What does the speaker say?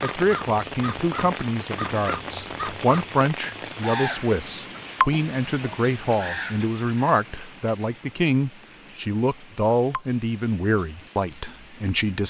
At 3 o'clock came 2 companies of the guards, one French, the other Swiss. The Queen entered the great hall, and it was remarked that, like the King, she looked dull and even weary. Light, and she disappeared.